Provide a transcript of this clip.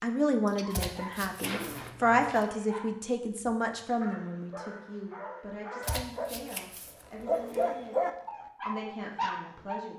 I really wanted to make them happy, for I felt as if we'd taken so much from them when we took you, but I just seemed to fail. Everything I did. And they can't find my pleasure